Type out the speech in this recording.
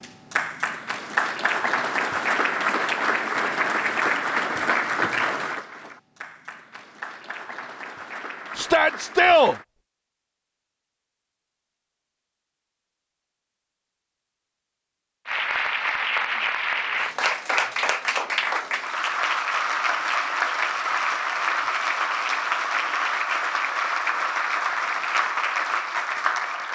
Stand still!